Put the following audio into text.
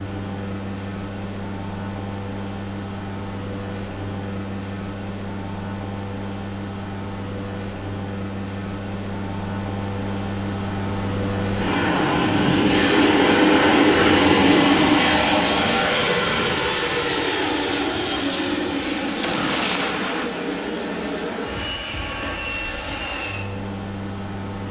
(no speech)